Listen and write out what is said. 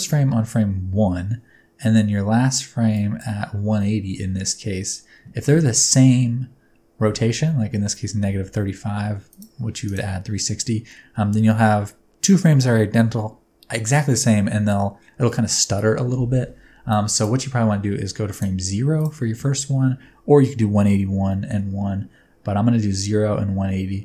frame on frame 1 and then your last frame at 180 in this case, if they're the same rotation, like in this case -35, which you would add 360, then you'll have 2 frames that are identical, exactly the same, and it'll kind of stutter a little bit. So what you probably want to do is go to frame 0 for your first one, or you could do 181 and 1, but I'm going to do 0 and 180.